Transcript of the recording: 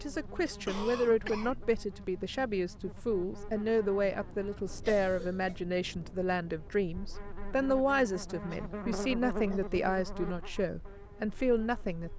'Tis a question whether it were not better to be the shabbiest of fools, and know the way up the little stair of imagination to the land of dreams, than the wisest of men, who see nothing that the eyes do not show, and feel nothing that